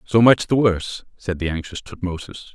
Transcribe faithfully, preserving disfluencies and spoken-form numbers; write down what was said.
"So much the worse," said the anxious Tutmosis.